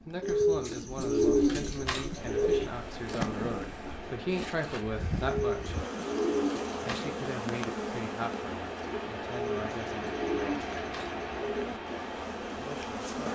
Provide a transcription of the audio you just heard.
Neckerslund is one of the most gentlemanly and efficient officers on the road, but he ain't trifled with, that much, and she could have made it pretty hot for him, and 10 more dozen of you girls there. Emotional start.